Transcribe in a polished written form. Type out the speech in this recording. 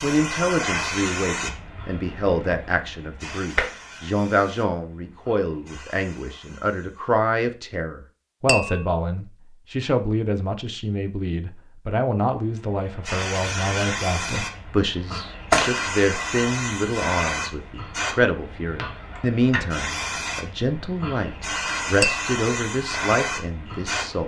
When intelligence reawakened and beheld that action of the brute, Jean Valjean recoiled with anguish and uttered a cry of terror. "Well," said Balin, "she shall bleed as much as she may bleed, but I will not lose the life of her while my life lasteth." Bushes shook their thin little arms with incredible fury. In the meantime, a gentle light rested over this life and this soul.